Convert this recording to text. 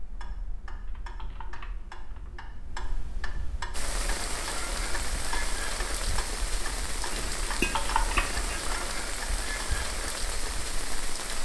(no speech)